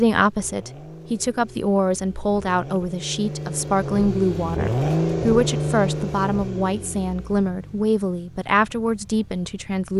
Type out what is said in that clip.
Sitting opposite, he took up the oars and pulled out over the sheet of sparkling blue water, through which at first the bottom of white sand glimmered wavily but afterwards deepened to translucent